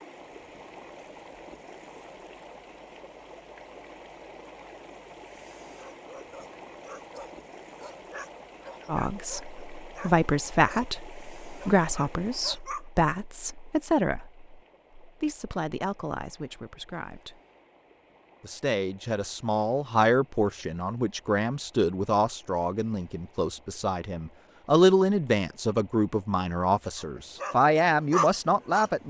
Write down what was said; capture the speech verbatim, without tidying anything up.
Frogs, viper's fat, grasshoppers, bats, et cetera. These supplied the alkalis which were prescribed. The stage had a small, higher portion on which Graham stood with Ostrog and Lincoln close beside him, a little in advance of a group of minor officers. "If I am, you must not laugh at